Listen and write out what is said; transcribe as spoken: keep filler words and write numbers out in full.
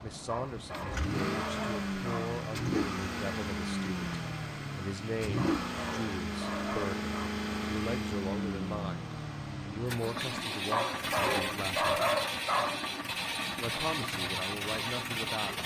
Miss Saunderson was engaged to a poor, unwitting devil of a student, and his name, Julius Burnley. Your legs are longer than mine. You are more accustomed to walking than to laughing. So I promise you that I will write nothing about it.